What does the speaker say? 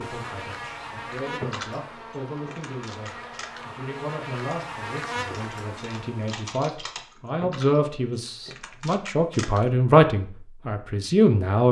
1885, I observed he was much occupied in writing. I presume now